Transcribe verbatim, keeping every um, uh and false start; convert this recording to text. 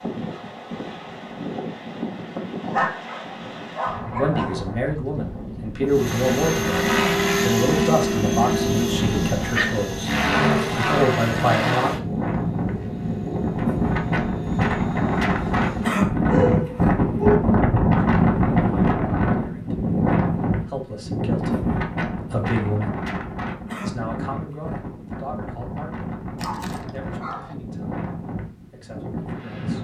Wendy was a married woman, and Peter was no more to her than a little dust in the box in which she had kept her clothes, controlled by the quiet lock. Helpless and guilty, a big woman is now a common grown-up with a daughter called Margaret, never took a feeding time, except for her friends.